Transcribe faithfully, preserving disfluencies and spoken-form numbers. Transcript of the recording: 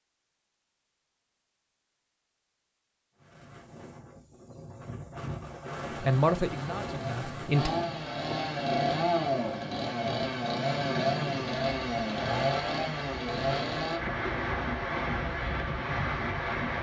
And Marfa Ignatyevna in